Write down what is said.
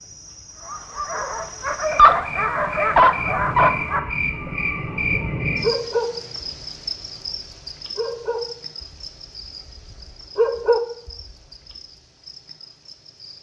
(no speech)